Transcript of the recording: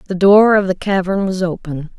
The door of the cavern was open.